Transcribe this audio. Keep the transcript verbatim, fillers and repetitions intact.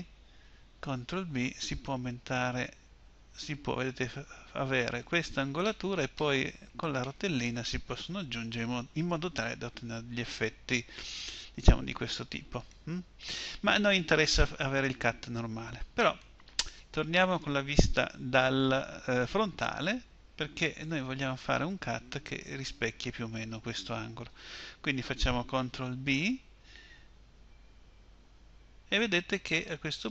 control B si può aumentare, si può, vedete, avere questa angolatura e poi con la rotellina si possono aggiungere in modo, in modo tale da ottenere degli effetti, diciamo, di questo tipo. Mm? Ma a noi interessa avere il cut normale. Però torniamo con la vista dal eh, frontale, perché noi vogliamo fare un cut che rispecchi più o meno questo angolo. Quindi facciamo control B e vedete che a questo